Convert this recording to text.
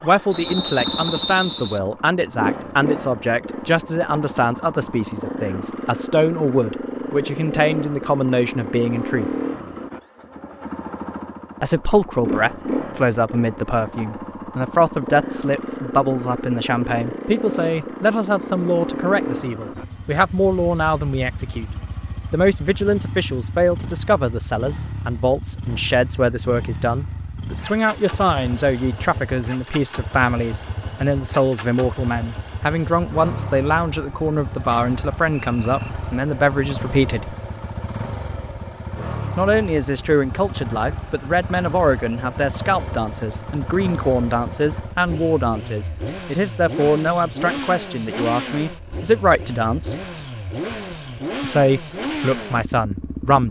Wherefore the intellect understands the will, and its act, and its object, just as it understands other species of things, as stone or wood, which are contained in the common notion of being and truth. A sepulchral breath flows up amid the perfume, and the froth of death's lips bubbles up in the champagne. People say, let us have some law to correct this evil. We have more law now than we execute. The most vigilant officials fail to discover the cellars, and vaults, and sheds where this work is done. But swing out your signs, O ye traffickers in the peace of families, and in the souls of immortal men. Having drunk once, they lounge at the corner of the bar until a friend comes up, and then the beverage is repeated. Not only is this true in cultured life, but the Red Men of Oregon have their scalp dances, and green corn dances, and war dances. It is therefore no abstract question that you ask me, is it right to dance? I say, look, my son, rum